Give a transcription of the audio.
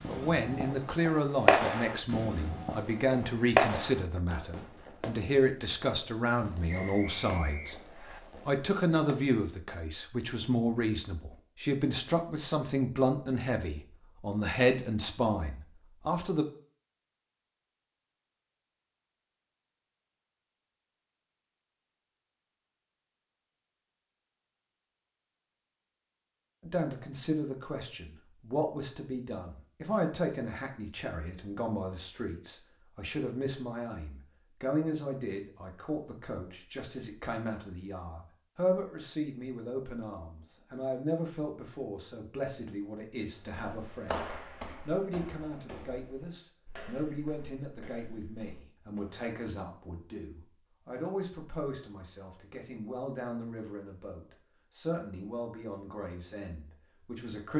But when, in the clearer light of next morning, I began to reconsider the matter and to hear it discussed around me on all sides, I took another view of the case, which was more reasonable. She had been struck with something blunt and heavy on the head and spine. After the down to consider the question, what was to be done? If I had taken a hackney chariot and gone by the streets, I should have missed my aim. Going as I did, I caught the coach just as it came out of the yard. Herbert received me with open arms, and I have never felt before so blessedly what it is to have a friend. Nobody had come out of the gate with us, nobody went in at the gate with me, and would take us up, would do. I had always proposed to myself to get him well down the river in a boat, certainly well beyond Gravesend, which was a